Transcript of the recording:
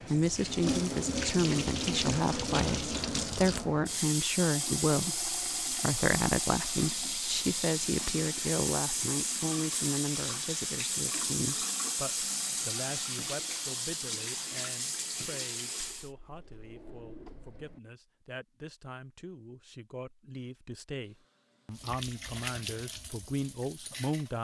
and Mrs. Jenkins is determined that he shall have quiet. Therefore, I am sure he will," Arthur added, laughing. "She says he appeared ill last night, only from the number of visitors he had seen." But the lassie wept so bitterly and prayed so heartily for forgiveness that this time too she got leave to stay. Army commanders for Green Oaks moaned down